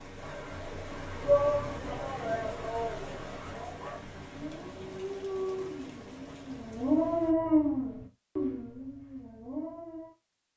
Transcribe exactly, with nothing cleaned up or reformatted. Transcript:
(no speech)